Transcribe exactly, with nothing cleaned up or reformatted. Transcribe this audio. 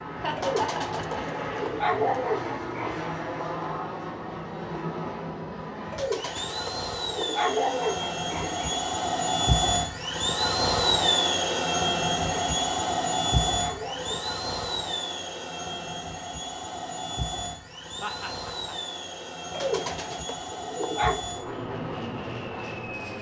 (no speech)